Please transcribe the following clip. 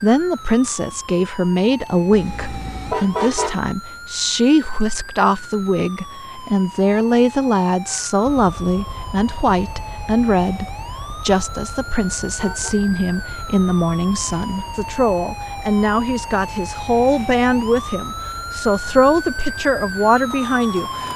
Then the princess gave her maid a wink, and this time she whisked off the wig, and there lay the lad so lovely and white and red, just as the princess had seen him in the morning sun. The troll, and now he's got his whole band with him, so throw the pitcher of water behind you,